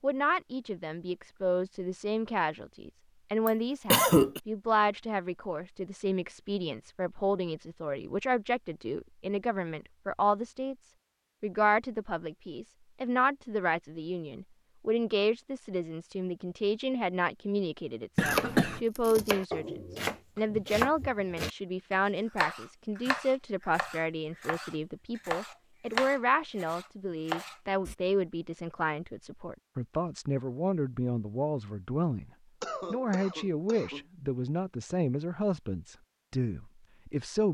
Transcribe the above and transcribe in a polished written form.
would not each of them be exposed to the same casualties, and when these happen, be obliged to have recourse to the same expedients for upholding its authority which are objected to in a government for all the states? Regard to the public peace, if not to the rights of the Union, would engage the citizens to whom the contagion had not communicated itself to oppose the insurgents, and if the general government should be found in practice conducive to the prosperity and felicity of the people, it were irrational to believe that they would be disinclined to its support. Her thoughts never wandered beyond the walls of her dwelling, nor had she a wish that was not the same as her husband's. If so